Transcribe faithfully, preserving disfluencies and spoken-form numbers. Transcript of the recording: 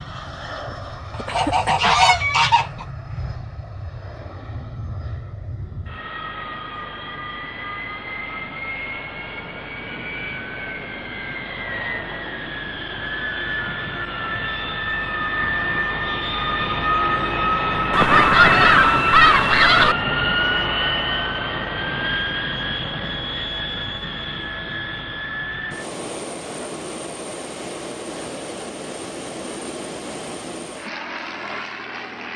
(no speech)